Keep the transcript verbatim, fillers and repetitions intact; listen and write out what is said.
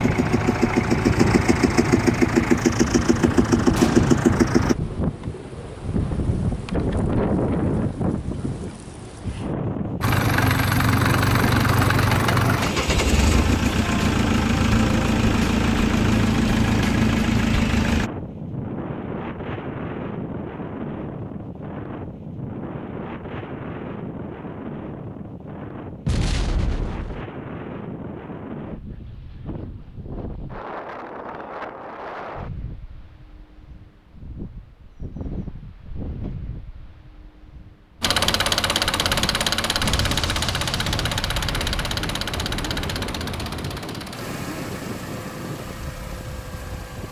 (no speech)